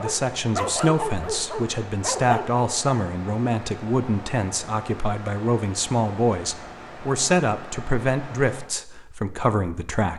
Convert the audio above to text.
The sections of snow fence, which had been stacked all summer in romantic wooden tents occupied by roving small boys, were set up to prevent drifts from covering the track.